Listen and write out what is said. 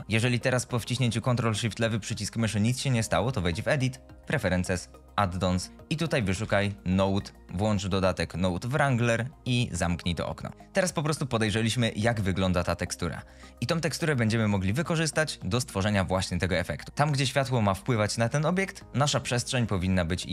Jeżeli teraz po wciśnięciu Ctrl+Shift lewy przycisk myszy nic się nie stało, to wejdź w Edit, Preferences, Add-ons i tutaj wyszukaj Note, włącz dodatek Note Wrangler i zamknij to okno. Teraz po prostu podejrzeliśmy, jak wygląda ta tekstura. I tą teksturę będziemy mogli wykorzystać do stworzenia właśnie tego efektu. Tam, gdzie światło ma wpływać na ten obiekt, nasza przestrzeń powinna być